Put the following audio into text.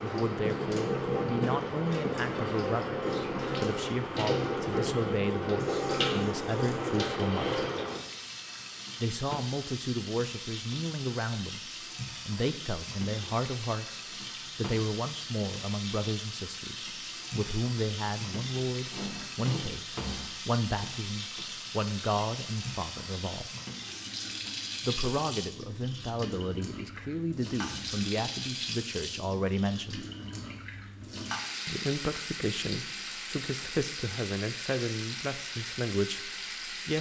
would therefore be not only an act of irreverence, but of sheer folly to disobey the voice of this ever-truthful mother. They saw a multitude of worshippers kneeling around them, and they felt in their heart of hearts that they were once more among brothers and sisters, with whom they had one Lord, one faith, one baptism, one God and Father of all. The prerogative of infallibility is clearly deduced from the attributes of the Church already mentioned. The intoxication took his fist to heaven and said in blasphemous language, "Yes,